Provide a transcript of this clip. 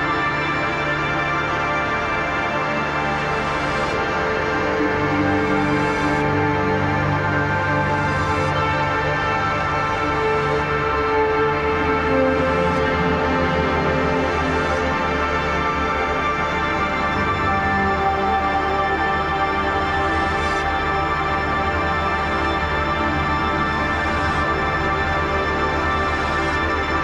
(no speech)